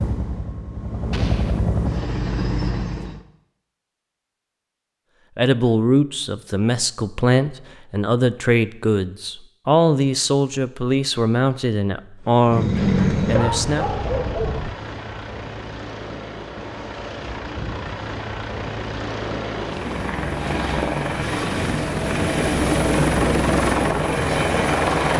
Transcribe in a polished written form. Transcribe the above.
edible roots of the mescal plant, and other trade goods. All these soldier police were mounted and armed, and their snap...